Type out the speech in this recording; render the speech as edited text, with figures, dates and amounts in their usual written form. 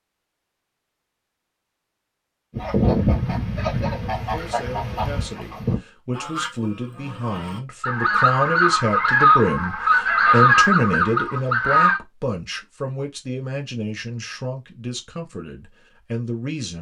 Full-sail capacity, which was fluted behind from the crown of his hat to the brim, and terminated in a black bunch from which the imagination shrunk discomforted, and the reason